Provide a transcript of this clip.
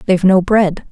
They've no bread.